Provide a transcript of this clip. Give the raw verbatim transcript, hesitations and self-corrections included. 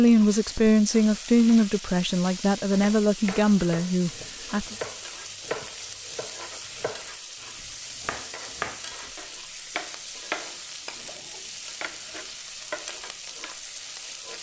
Leon was experiencing a feeling of depression like that of an ever-lucky gambler who, after